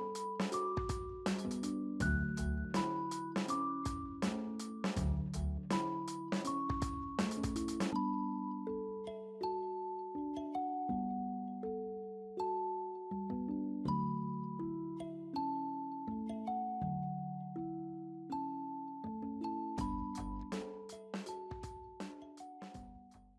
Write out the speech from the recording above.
(no speech)